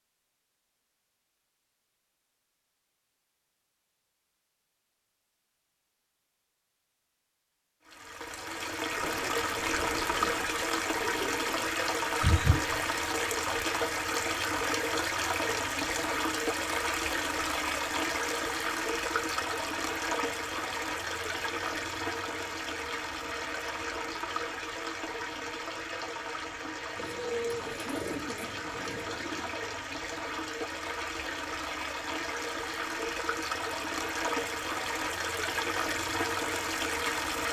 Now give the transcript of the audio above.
(no speech)